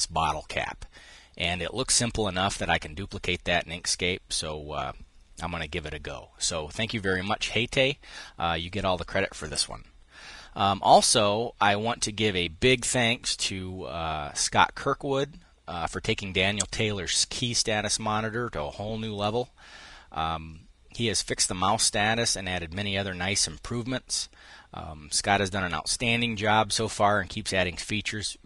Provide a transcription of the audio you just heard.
bottle cap. And it looks simple enough that I can duplicate that in Inkscape, so I'm going to give it a go. So thank you very much, Heyte. You get all the credit for this one. Also, I want to give a big thanks to Scott Kirkwood for taking Daniel Taylor's key status monitor to a whole new level. He has fixed the mouse status and added many other nice improvements. Scott has done an outstanding job so far and keeps adding features